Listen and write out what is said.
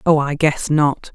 Oh, I guess not.